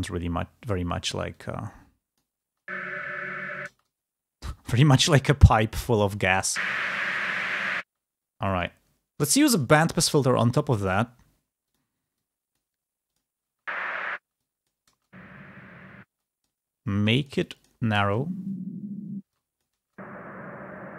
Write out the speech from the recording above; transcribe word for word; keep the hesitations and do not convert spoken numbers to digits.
It's really much, very much like, uh, pretty much like a pipe full of gas. All right, let's use a bandpass filter on top of that. Make it narrow.